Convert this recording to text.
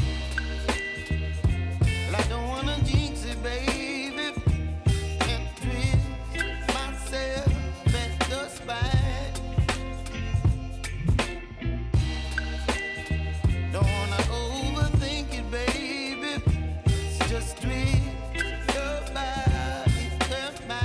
Well, I don't wanna jinx it, baby, and twist myself at the spine. Don't wanna overthink it, baby. It's just twist.